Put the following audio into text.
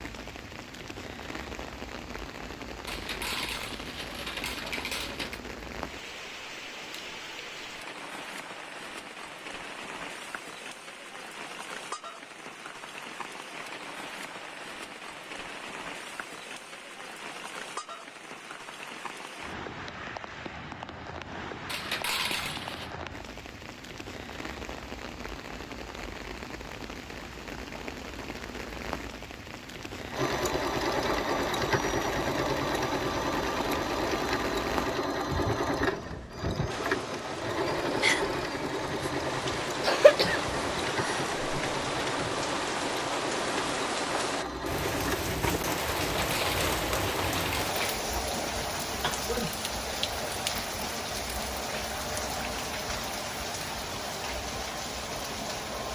(no speech)